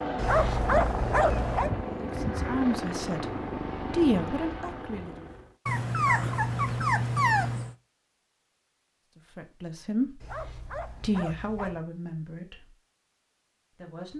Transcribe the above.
Dixon's arms, I said. Dear, what an ugly little... Mr. Fred, bless him. Dear, how well I remember it. There was